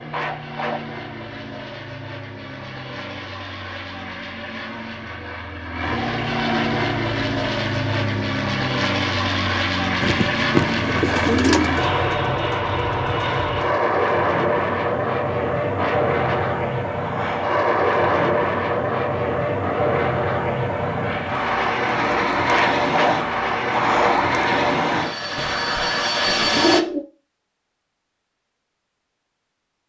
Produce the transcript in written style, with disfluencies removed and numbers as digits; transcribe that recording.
(no speech)